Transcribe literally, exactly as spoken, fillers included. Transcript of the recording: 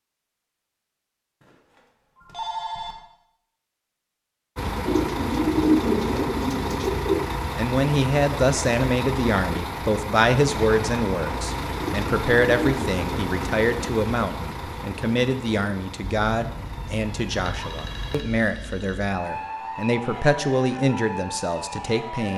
And when he had thus animated the army, both by his words and works, and prepared everything, he retired to a mountain, and committed the army to God and to Joshua. Great merit for their valor, and they perpetually injured themselves to take pains